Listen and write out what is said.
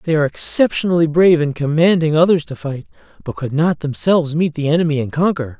They are exceptionally brave in commanding others to fight, but could not themselves meet the enemy and conquer.